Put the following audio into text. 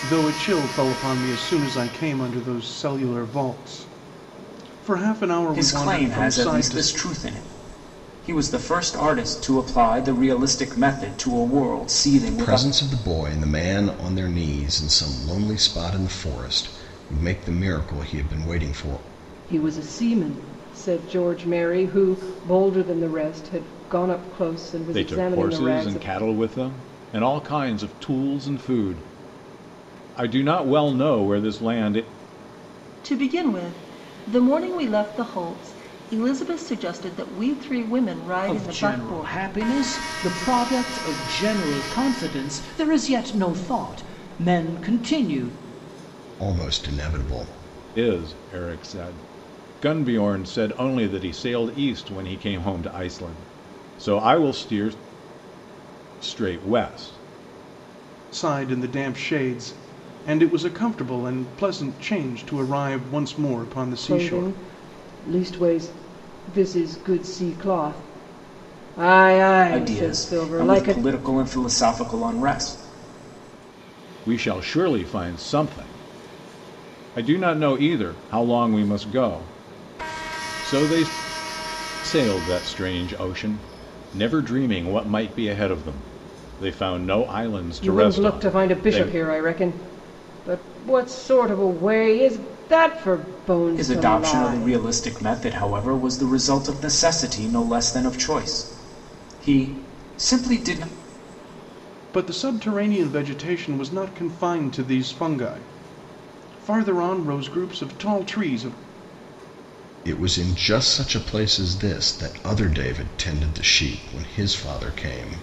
though a chill fell upon me as soon as I came under those cellular vaults. For half an hour we wandered from side to side. His claim has at least this truth in it. He was the first artist to apply the realistic method to a world seething with the presence of the boy and the man on their knees in some lonely spot in the forest would make the miracle he had been waiting for. He was a seaman, said George Merry, who, bolder than the rest, had gone up close and was examining the rags. They took horses and cattle with them, and all kinds of tools and food. I do not well know where this land... To begin with, the morning we left the Holts, Elizabeth suggested that we 3 women ride in the buckboard. Of general happiness, the product of general confidence, there is yet no thought. Men continue. Almost inevitable. Is, Eric said. Gunnbjorn said only that he sailed east when he came home to Iceland. So I will steer straight west. Sighed in the damp shades, and it was a comfortable and pleasant change to arrive once more upon the seashore. Leastways, this is good sea cloth. Aye, ideas, said Silver, and like with political and philosophical unrest. We shall surely find something. I do not know either how long we must go. So they sailed that strange ocean, never dreaming what might be ahead of them. They found no islands to rest on. You wouldn't look to find a bishop here, I reckon. But what sort of a way is that for bones? His adoption of the realistic method, however, was the result of necessity no less than of choice. He simply didn't... But the subterranean vegetation was not confined to these fungi. Farther on rose groups of tall trees of... It was in just such a place as this that other David tended the sheep when his father came.